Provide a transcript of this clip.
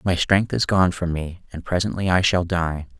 My strength is gone from me, and presently I shall die.